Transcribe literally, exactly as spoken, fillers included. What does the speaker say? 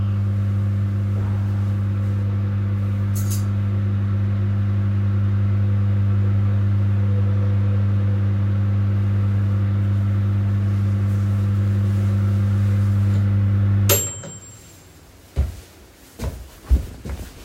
(no speech)